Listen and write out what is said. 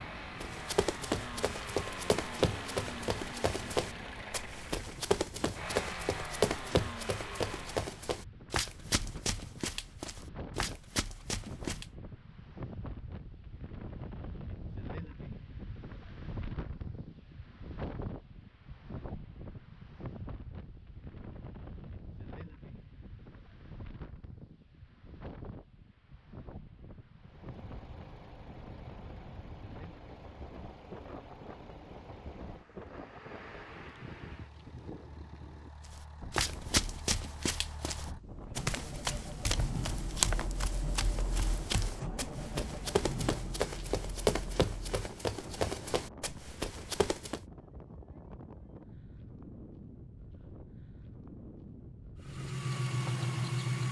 (no speech)